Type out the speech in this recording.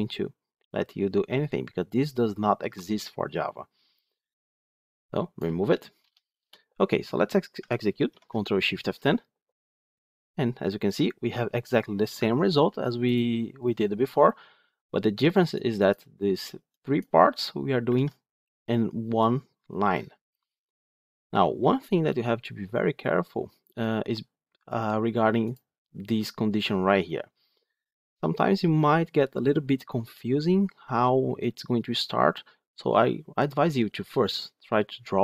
to let you do anything because this does not exist for Java. So remove it. Okay, so let's execute Ctrl+Shift+F10. And as you can see, we have exactly the same result as we did before. But the difference is that these 3 parts we are doing in one line. Now, one thing that you have to be very careful is regarding this condition right here. Sometimes you might get a little bit confusing how it's going to start. So I advise you to first try to draw